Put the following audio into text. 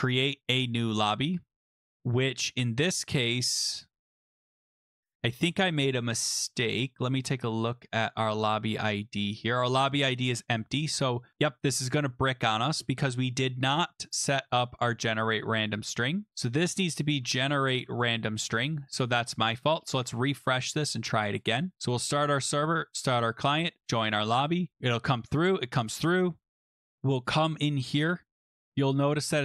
create a new lobby, which in this case, I think I made a mistake. Let me take a look at our lobby ID here. Our lobby ID is empty. So, yep, this is going to brick on us because we did not set up our generate random string. So this needs to be generate random string. So that's my fault. So let's refresh this and try it again. So we'll start our server, start our client, join our lobby. It'll come through. It comes through. We'll come in here. You'll notice that